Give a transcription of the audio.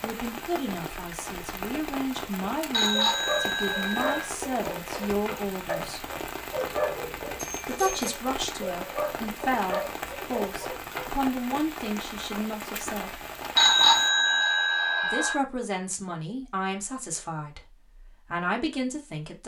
would be good enough, I see, to rearrange my room to give my servants your orders." The Duchess rushed to her and fell, of course, upon the one thing she should not have said. "This represents money, I am satisfied, and I begin to think it